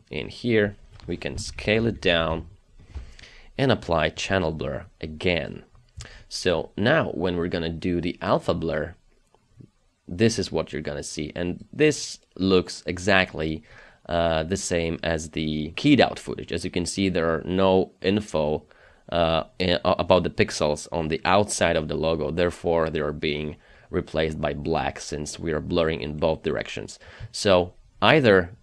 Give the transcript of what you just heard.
And here we can scale it down and apply channel blur again. So now when we're going to do the alpha blur, this is what you're going to see. And this looks exactly the same as the keyed out footage. As you can see, there are no info about the pixels on the outside of the logo. Therefore, they are being replaced by black since we are blurring in both directions. So either